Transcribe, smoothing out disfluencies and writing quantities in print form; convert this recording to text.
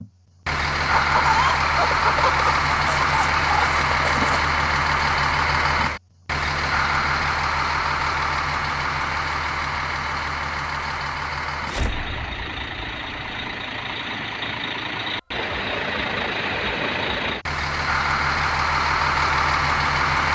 (no speech)